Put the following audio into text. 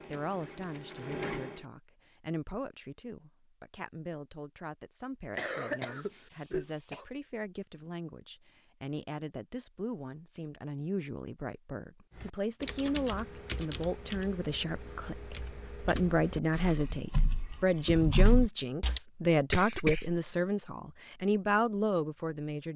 They were all astonished to hear the bird talk, and in poetry too. But Cap'n Bill told Trot that some parrots he had known had possessed a pretty fair gift of language, and he added that this blue one seemed an unusually bright bird. He placed the key in the lock, and the bolt turned with a sharp click. Button-Bright did not hesitate. Bred Jim Jones Jinks they had talked with in the servants' hall, and he bowed low before the Major